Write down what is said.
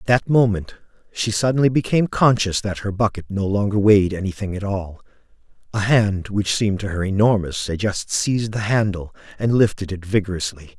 That moment, she suddenly became conscious that her bucket no longer weighed anything at all. A hand, which seemed to her enormous, had just seized the handle and lifted it vigorously.